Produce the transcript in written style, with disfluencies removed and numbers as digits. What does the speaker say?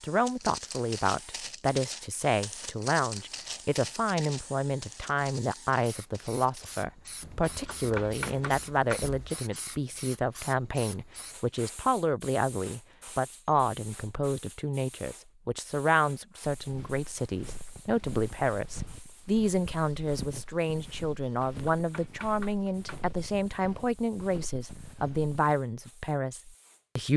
To roam thoughtfully about, that is to say, to lounge, is a fine employment of time in the eyes of the philosopher, particularly in that rather illegitimate species of campaign, which is tolerably ugly, but odd and composed of two natures, which surrounds certain great cities, notably Paris. These encounters with strange children are one of the charming and at the same time poignant graces of the environs of Paris.